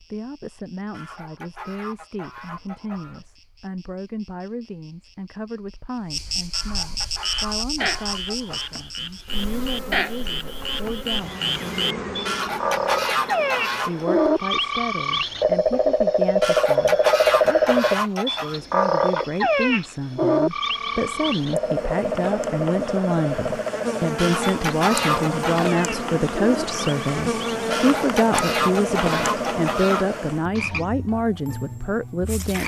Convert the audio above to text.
The opposite mountainside was very steep and continuous, unbroken by ravines and covered with pines and snow, while on the side we were traveling, innumerable rivulets flowed down from the hill. We worked quite steadily, and people began to say, "I think young Whistler is going to do great things someday." But suddenly he packed up and went to London. He had been sent to Washington to draw maps for the Coast Survey. He forgot what he was about, and filled up the nice white margins with pert little dance